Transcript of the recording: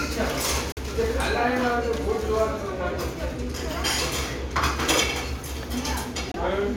(no speech)